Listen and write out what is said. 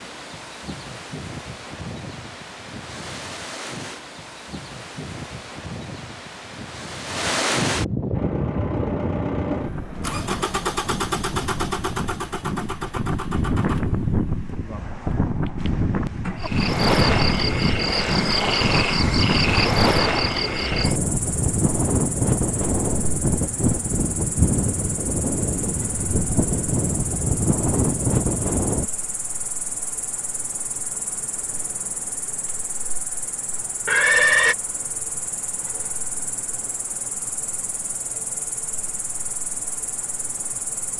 (no speech)